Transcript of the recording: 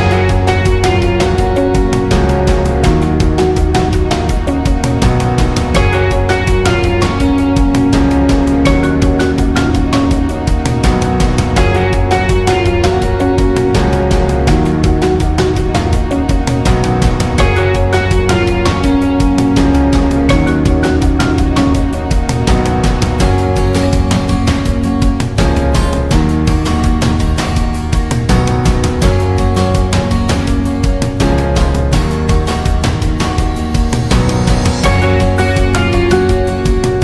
(no speech)